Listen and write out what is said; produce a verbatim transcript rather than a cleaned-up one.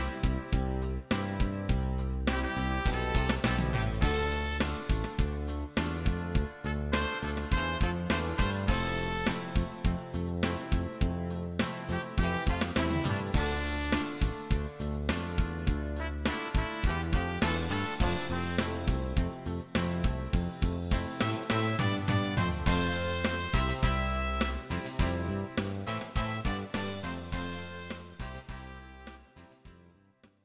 (no speech)